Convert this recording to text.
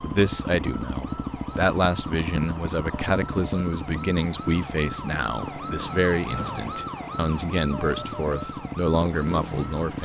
This I do know. That last vision was of a cataclysm whose beginnings we face now, this very instant. Sounds again burst forth, no longer muffled nor faint.